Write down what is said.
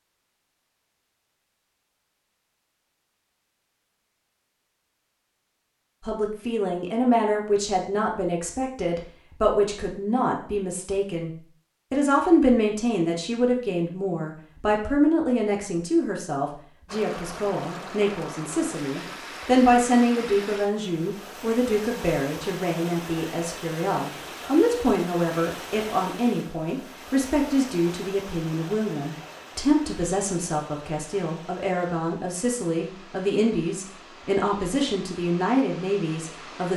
public feeling in a manner which had not been expected, but which could not be mistaken. It has often been maintained that she would have gained more by permanently annexing to herself Giapiscola, Naples, and Sicily, than by sending the Duke of Anjou or the Duke of Berry to reign at the Escurial. On this point, however, if on any point, respect is due to the opinion of William. Tempt to possess himself of Castile, of Aragon, of Sicily, of the Indies, in opposition to the united navies of the